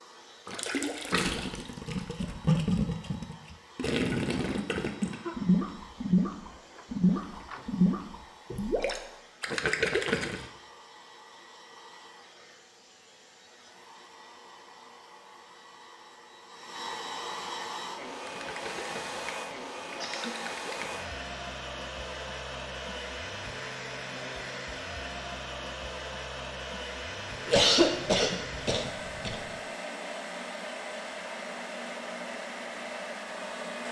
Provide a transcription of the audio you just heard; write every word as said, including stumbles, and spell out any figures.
(no speech)